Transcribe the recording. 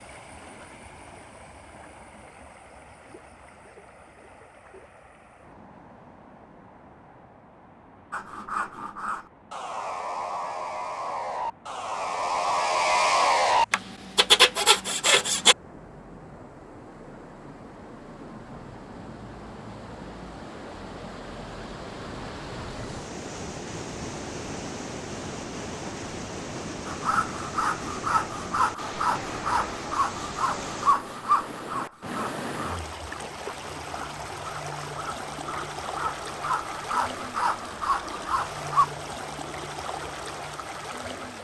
(no speech)